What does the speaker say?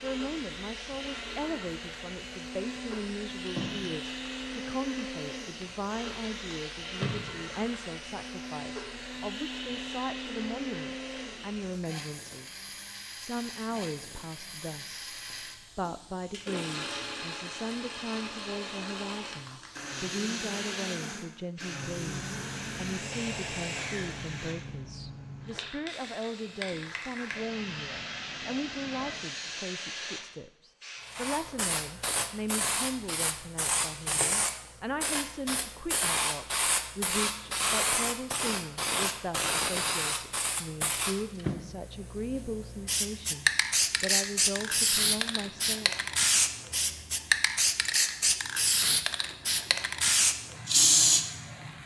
For a moment my soul was elevated from its debasing and miserable fears to contemplate the divine ideas of liberty and self-sacrifice, of which they sites were the monuments and the remembrances. Some hours passed thus, but by degrees, as the sun declined towards the horizon, the wind died away into a gentle breeze, and the sea became free from breakers. The spirit of elder days found a dwelling here, and we delighted to trace its footsteps. The latter name is humble when pronounced by Henry, and I hastened to quit Matlock, with which that terrible scene was thus associated. Me inspired me with such agreeable sensations that I resolved to prolong my stay.